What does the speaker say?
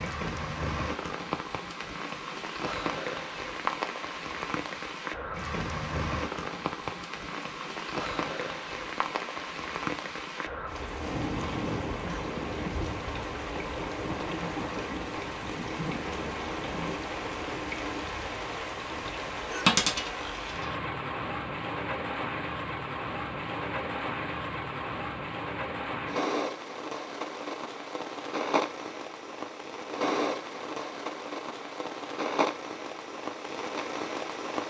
(no speech)